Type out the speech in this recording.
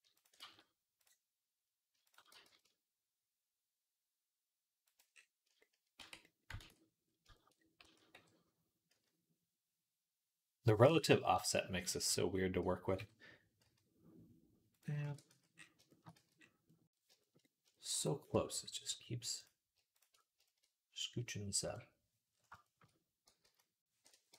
The relative offset makes this so weird to work with. Yeah. So close, it just keeps scooching this up.